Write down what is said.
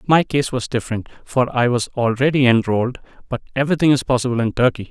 My case was different, for I was already enrolled, but everything is possible in Turkey.